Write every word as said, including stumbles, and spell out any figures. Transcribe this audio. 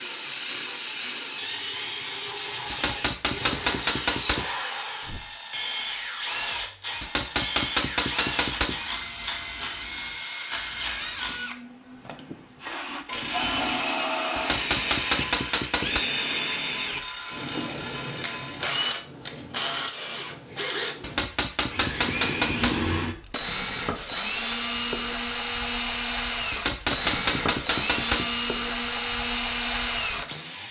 (no speech)